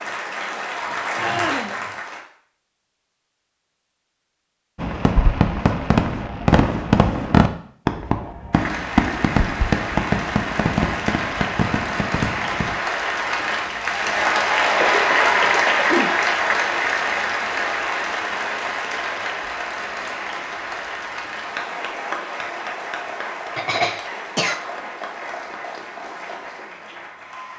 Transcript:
(no speech)